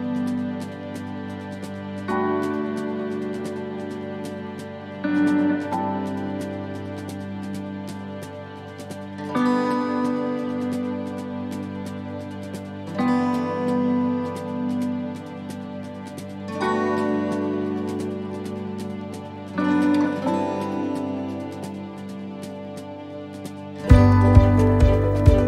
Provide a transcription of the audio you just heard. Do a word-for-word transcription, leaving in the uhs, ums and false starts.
(no speech)